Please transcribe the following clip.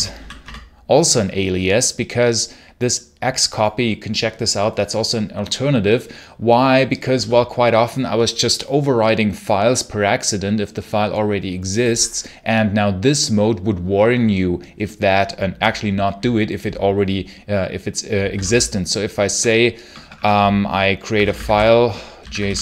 also an alias, because this xcopy, you can check this out, that's also an alternative. Why? Because, well, quite often I was just overwriting files per accident if the file already exists, and now this mode would warn you if that, and actually not do it if it already, if it's existent. So if I say I create a file, JSON